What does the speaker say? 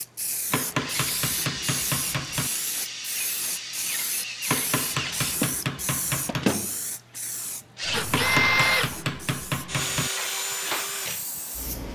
(no speech)